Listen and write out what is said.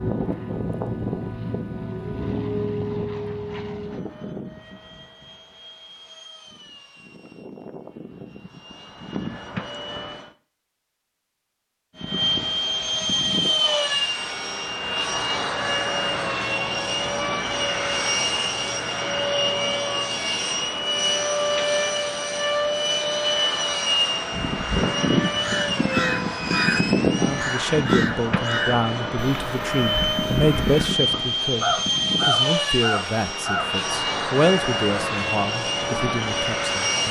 Shaggy bolt on the ground at the root of the tree and made the best shift we could. "There's no fear of that," said Fritz. "The whales will do us no harm if we do not catch them."